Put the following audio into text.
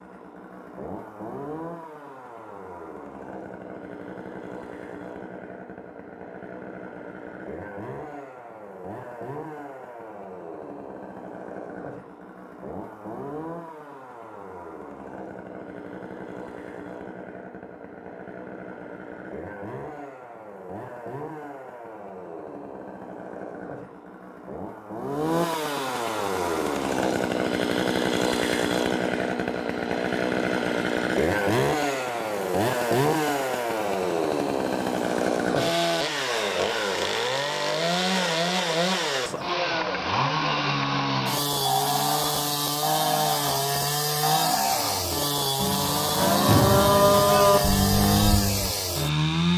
(no speech)